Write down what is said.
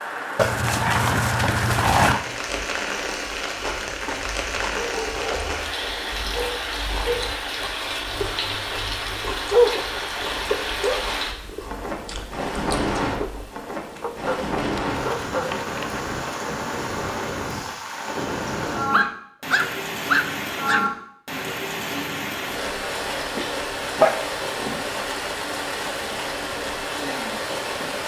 (no speech)